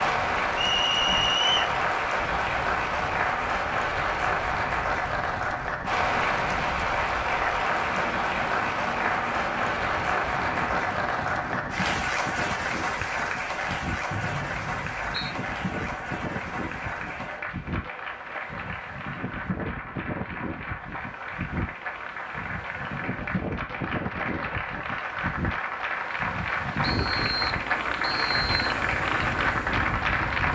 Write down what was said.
(no speech)